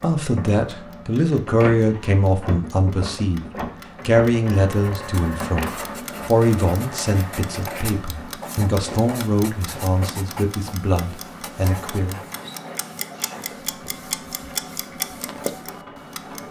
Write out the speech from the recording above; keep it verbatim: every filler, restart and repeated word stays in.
After that, the little courier came often unperceived, carrying letters to and fro, or Yvonne sent bits of paper, and Gaston wrote his answers with his blood and a quill.